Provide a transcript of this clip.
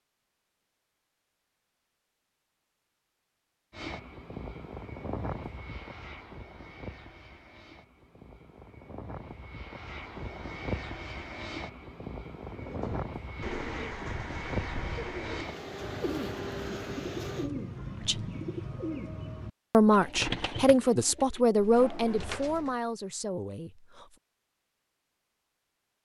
March, heading for the spot where the road ended 4 miles or so away.